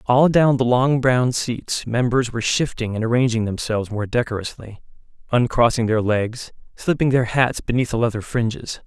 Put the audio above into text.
All down the long brown seats, members were shifting and arranging themselves more decorously, uncrossing their legs, slipping their hats beneath the leather fringes.